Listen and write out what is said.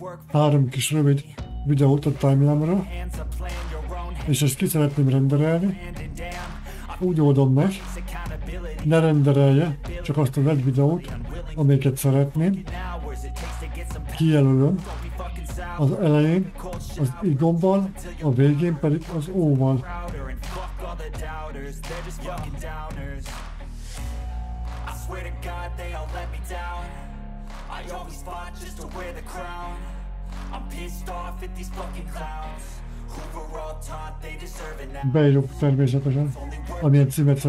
3 kis rövid videót a timeline-ra, és ezt ki szeretném renderelni. Úgy oldom meg, ne renderelje csak azt az egy videót, amiket szeretném. Kijelölöm az elején az I gombbal, a végén pedig az O-val. Beírok természetesen, amilyen címet